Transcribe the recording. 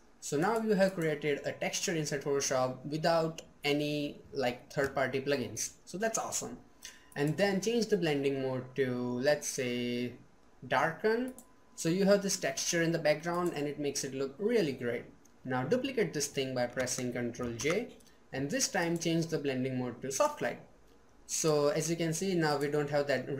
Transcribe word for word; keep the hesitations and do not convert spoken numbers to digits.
So now you have created a texture inside Photoshop without any like third-party plugins. So that's awesome. And then change the blending mode to, let's say, darken. So you have this texture in the background and it makes it look really great. Now duplicate this thing by pressing control J, and this time change the blending mode to soft light. So as you can see, now we don't have that